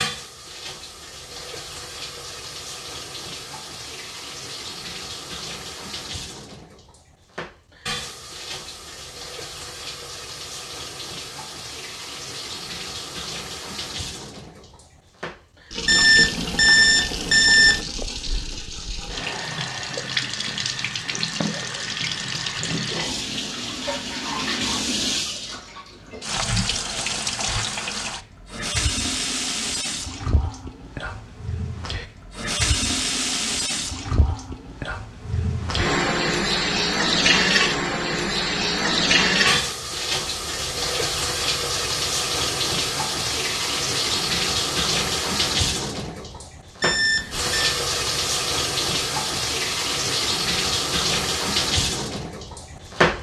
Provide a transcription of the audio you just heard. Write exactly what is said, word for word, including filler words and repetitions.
(no speech)